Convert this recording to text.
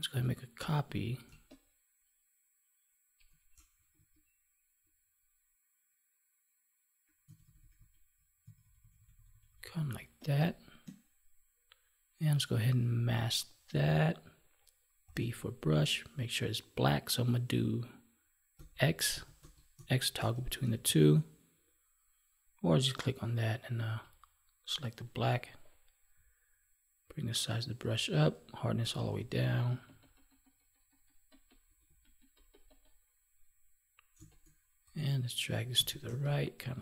Let's go ahead and make a copy. Come like that. And let's go ahead and mask that. B for brush, make sure it's black. So I'm gonna do X toggle between the two. Or just click on that and select the black. Bring the size of the brush up, hardness all the way down. And let's drag this to the right, kind of